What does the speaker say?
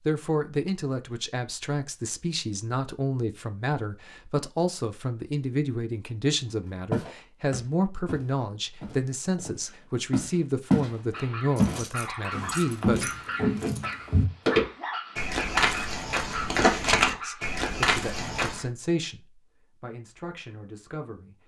Therefore, the intellect which abstracts the species not only from matter, but also from the individuating conditions of matter, has more perfect knowledge than the senses, which receive the form of the thing known without matter indeed, but sensation, by instruction or discovery,